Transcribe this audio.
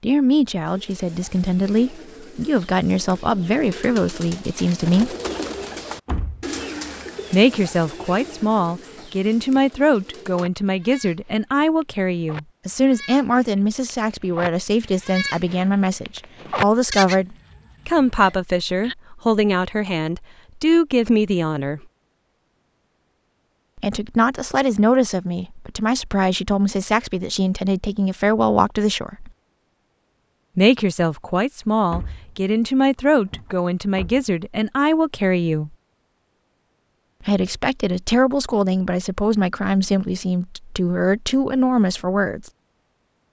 "Dear me, child," she said discontentedly, "you have gotten yourself up very frivolously, it seems to me." "Make yourself quite small, get into my throat, go into my gizzard, and I will carry you." As soon as Aunt Martha and Mrs. Saxby were at a safe distance, I began my message. All discovered. "Come, Papa Fisher," holding out her hand, "do give me the honor." And took not the slightest notice of me, but to my surprise she told Mrs. Saxby that she intended taking a farewell walk to the shore. "Make yourself quite small, get into my throat, go into my gizzard, and I will carry you." I had expected a terrible scolding, but I suppose my crime simply seemed to her too enormous for words.